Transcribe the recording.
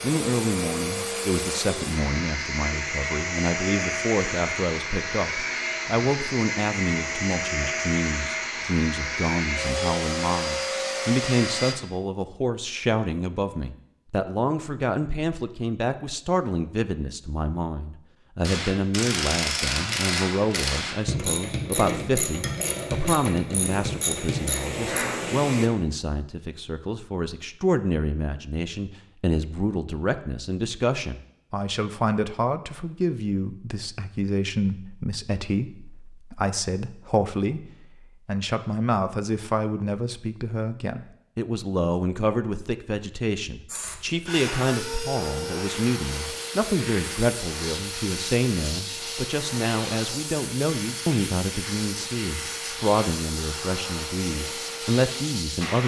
In the early morning, it was the second morning after my recovery, and I believe the fourth after I was picked up, I woke through an avenue of tumultuous dreams of guns and howling mobs, and became sensible of a horse shouting above me. That long-forgotten pamphlet came back with startling vividness to my mind. I had been a mere lad then, and Moreau was, I suppose, about 50, a prominent and masterful physiologist, well known in scientific circles for his extraordinary imagination and his brutal directness in discussion. "I shall find it hard to forgive you this accusation, Miss Etty," I said haughtily, and shut my mouth as if I would never speak to her again. It was low and covered with thick vegetation, chiefly a kind of palm that was new to me. Nothing very dreadful, really, to a sane man, but just now, as we don't know you, only out of the green sea, frothing under a freshening breeze, and let these and other